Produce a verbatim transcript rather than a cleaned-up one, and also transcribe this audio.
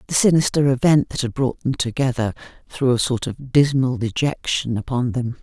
The sinister event that had brought them together threw a sort of dismal dejection upon them.